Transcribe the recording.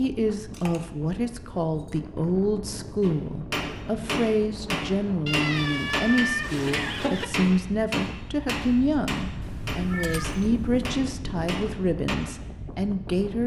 He is of what is called the old school, a phrase generally meaning any school that seems never to have been young, and wears knee breeches tied with ribbons and gaiters